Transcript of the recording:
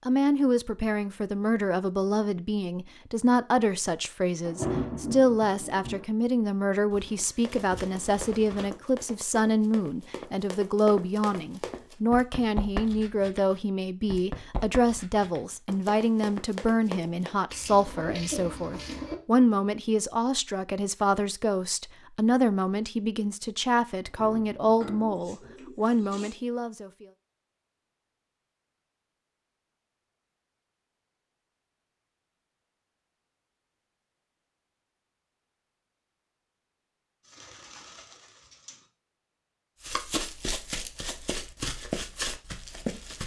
A man who is preparing for the murder of a beloved being does not utter such phrases. Still less, after committing the murder, would he speak about the necessity of an eclipse of sun and moon, and of the globe yawning. Nor can he, Negro though he may be, address devils, inviting them to burn him in hot sulphur, and so forth. One moment he is awestruck at his father's ghost. Another moment he begins to chaff it, calling it Old Mole. One moment he loves Ophelia.